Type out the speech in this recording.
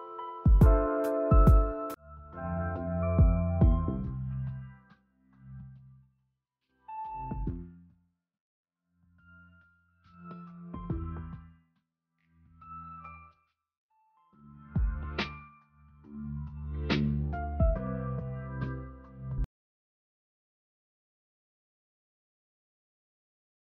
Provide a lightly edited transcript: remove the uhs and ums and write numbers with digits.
(no speech)